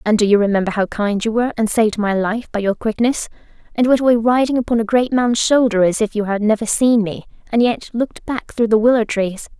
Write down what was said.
And do you remember how kind you were and saved my life by your quickness, and went away riding upon a great man's shoulder as if you had never seen me, and yet looked back through the willow trees,